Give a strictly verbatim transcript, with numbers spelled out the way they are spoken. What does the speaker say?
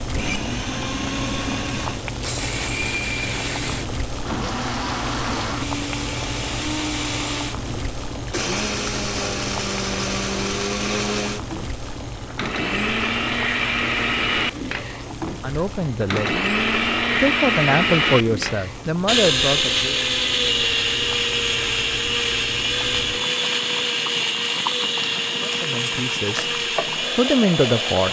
Unopened the lid. Take out an apple for yourself. The mother brought a cake. Cut them in pieces. Put them into the pot.